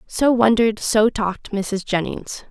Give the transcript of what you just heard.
So wondered, so talked Mrs. Jennings.